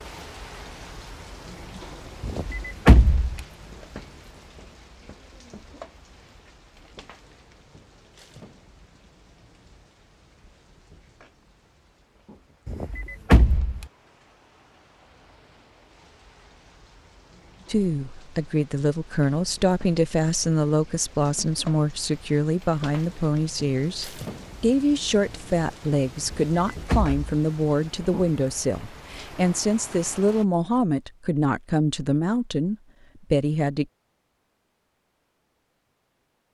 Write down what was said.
"2," agreed the Little Colonel, stopping to fasten the locust blossoms more securely behind the pony's ears. Davy's short, fat legs could not climb from the board to the windowsill, and since this little Mohammed could not come to the mountain, Betty had to